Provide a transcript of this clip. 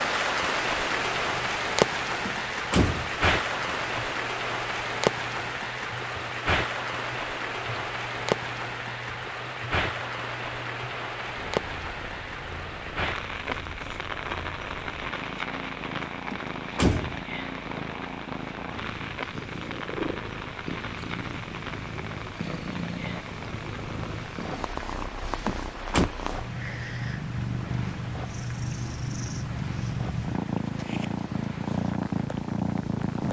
(no speech)